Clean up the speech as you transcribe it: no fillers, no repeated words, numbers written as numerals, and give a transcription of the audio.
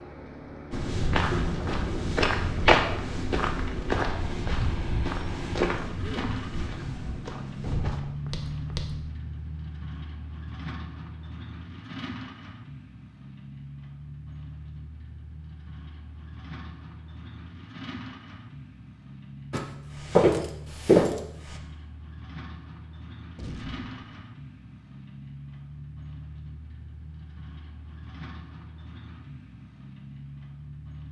(no speech)